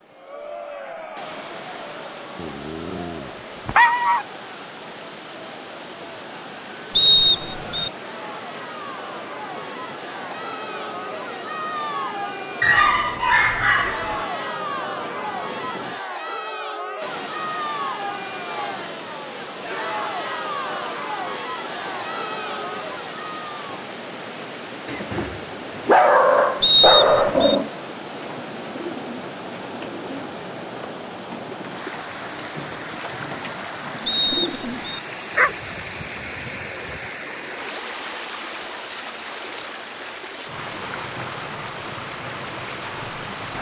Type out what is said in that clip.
(no speech)